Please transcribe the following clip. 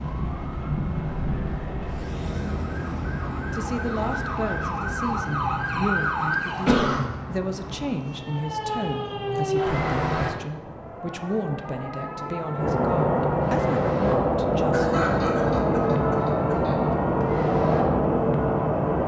To see the last birds of the season yawn under the gloom. There was a change in his tone as he put that question, which warned Bennydeck to be on his guard, as he had not just now.